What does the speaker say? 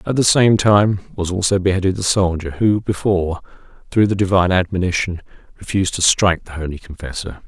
At the same time was also beheaded the soldier who, before, through the divine admonition, refused to strike the holy confessor.